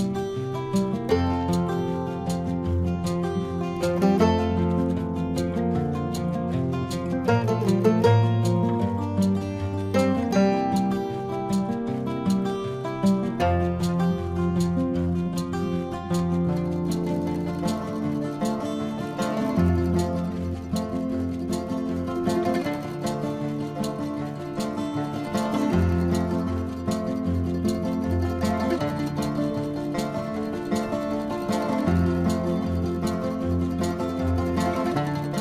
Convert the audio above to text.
(no speech)